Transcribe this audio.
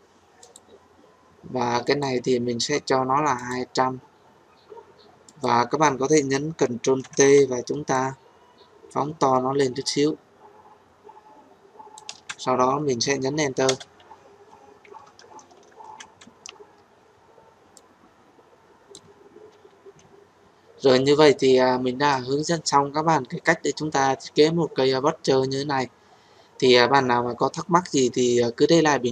Và cái này thì mình sẽ cho nó là 200. Và các bạn có thể nhấn Ctrl T và chúng ta phóng to nó lên chút xíu. Sau đó mình sẽ nhấn Enter. Rồi như vậy thì mình đã hướng dẫn xong các bạn cái cách để chúng ta thiết kế một cây voucher như thế này. Thì bạn nào mà có thắc mắc gì thì cứ để lại bình